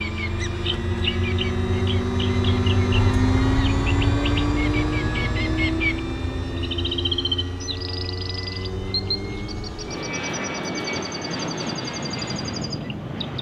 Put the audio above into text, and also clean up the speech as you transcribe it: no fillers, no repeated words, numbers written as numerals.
(no speech)